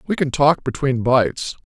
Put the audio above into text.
We can talk between bites.